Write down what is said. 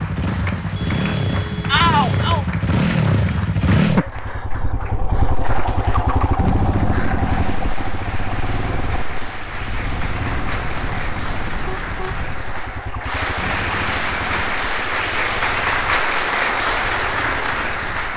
(no speech)